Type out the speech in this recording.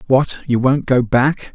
What, you won't go back?